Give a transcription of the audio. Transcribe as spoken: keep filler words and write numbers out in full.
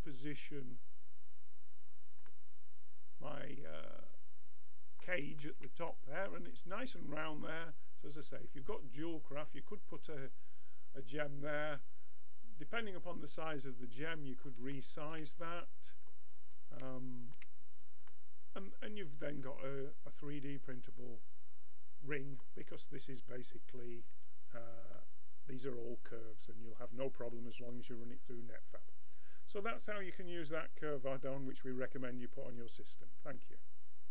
position my uh, cage at the top there, and it's nice and round there. So as I say, if you've got dual craft, you could put a, a gem there. Depending upon the size of the gem, you could resize that, um, and, and you've then got a, a three D printable ring, because this is basically uh, these are all curves, and you'll have no problem as long as you run it through NetFab. So that's how you can use that curve add-on, which we recommend you put on your system. Thank you.